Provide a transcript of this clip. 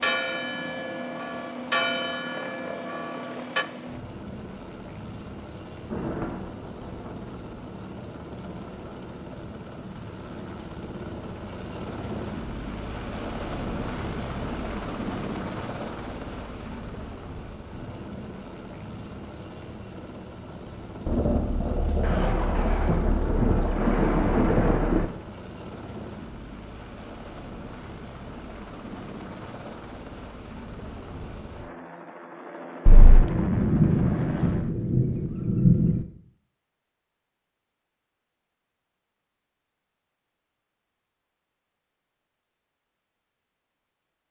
(no speech)